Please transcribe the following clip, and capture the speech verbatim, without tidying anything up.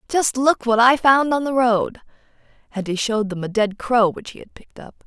Just look what I found on the road." And he showed them a dead crow which he had picked up.